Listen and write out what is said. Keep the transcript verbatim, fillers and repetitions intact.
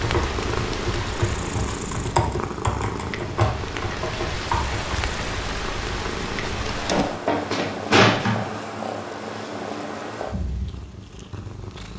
(no speech)